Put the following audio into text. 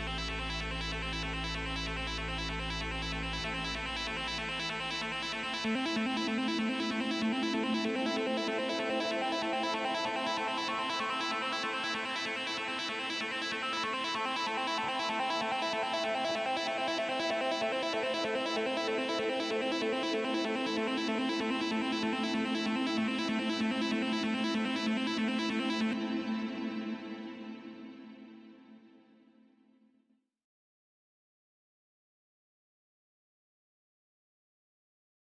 (no speech)